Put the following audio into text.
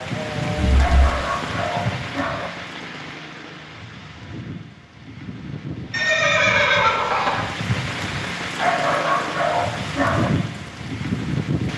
(no speech)